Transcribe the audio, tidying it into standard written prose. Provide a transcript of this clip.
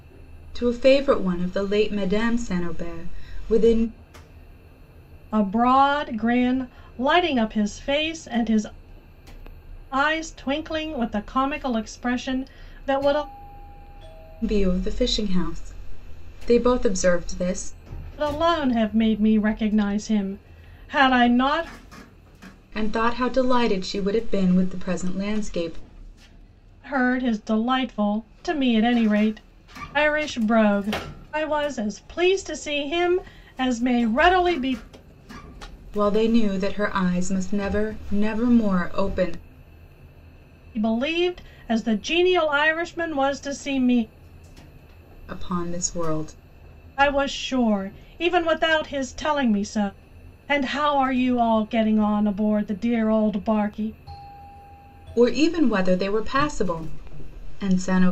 To a favorite one of the late Madame St. within a broad grin lighting up his face and his eyes twinkling with a comical expression that would view of the fishing house. They both observed this. Alone have made me recognize him, had I not, and thought how delighted she would have been with the present landscape. Heard his delightful, to me at any rate, Irish brogue. I was as pleased to see him as may readily be, while they knew that her eyes must never more open. He believed as the genial Irishman was to see me upon this world. I was sure, even without his telling me so. And how are you all getting on aboard the dear old barkie? Or even whether they were passable. And St.